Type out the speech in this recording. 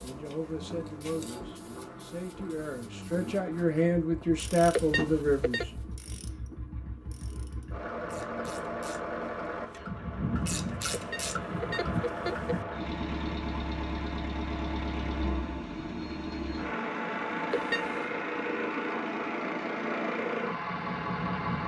And Jehovah said to Moses, say to Aaron, stretch out your hand with your staff over the rivers.